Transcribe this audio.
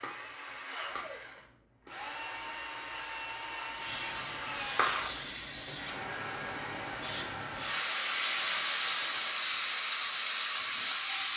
(no speech)